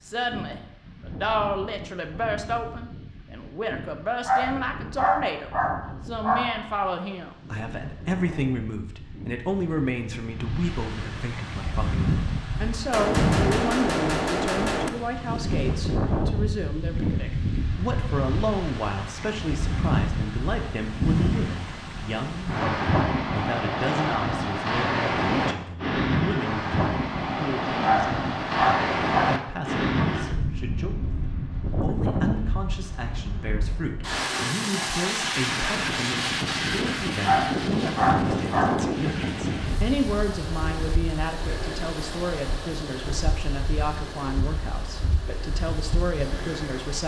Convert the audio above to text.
Suddenly, the door literally burst open, and Whitaker burst in like a tornado. Some men followed him. I have had everything removed, and it only remains for me to weep over the fate of my father. And so, everyone returned to the White House gates to resume their picnic. What for a long while specially surprised and delighted him was women, young, without a dozen officers living within reach of them, women who passive officer should join with them. Only unconscious action bears fruit, and he would place a Any words of mine would be inadequate to tell the story of the prisoner's reception at the Occoquan workhouse, but to tell the story of the prisoner's reception